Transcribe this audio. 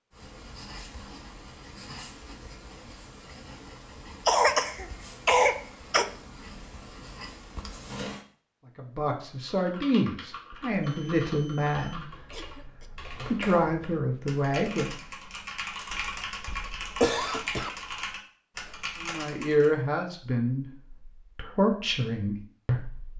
Like a box of sardines. I am the little man, the driver of the wagon. My ear has been torturing.